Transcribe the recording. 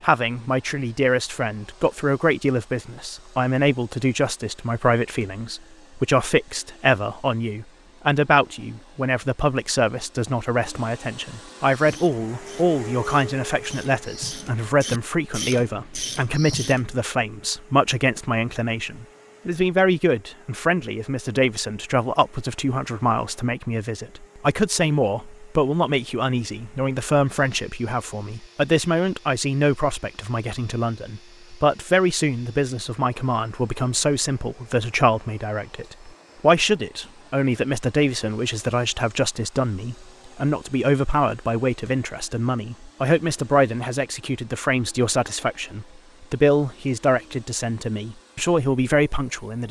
Having, my truly dearest friend, got through a great deal of business, I am enabled to do justice to my private feelings, which are fixed, ever, on you, and about you, whenever the public service does not arrest my attention. I have read all your kind and affectionate letters, and have read them frequently over, and committed them to the flames, much against my inclination. It has been very good and friendly of Mr. Davison to travel upwards of 200 miles to make me a visit. I could say more, but will not make you uneasy, knowing the firm friendship you have for me. At this moment I see no prospect of my getting to London, but very soon the business of my command will become so simple that a child may direct it. Why should it? Only that Mr. Davison wishes that I should have justice done me, and not to be overpowered by weight of interest and money. I hope Mr. Brydon has executed the frames to your satisfaction. The bill he is directed to send to me. I'm sure he will be very punctual in the